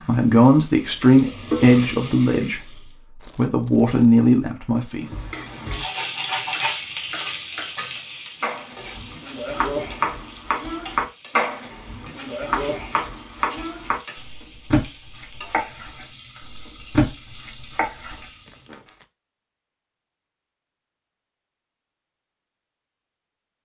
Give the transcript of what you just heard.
I had gone to the extreme edge of the ledge, where the water nearly lapped my feet.